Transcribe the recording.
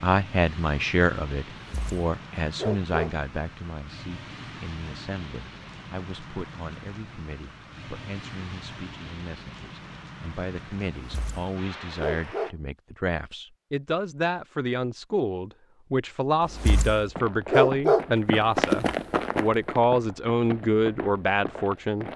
I had my share of it, for as soon as I got back to my seat in the assembly, I was put on every committee for answering his speeches and messages, and by the committees always desired to make the drafts. It does that for the unschooled, which philosophy does for Berkeley and Vyasa, what it calls its own good or bad fortune.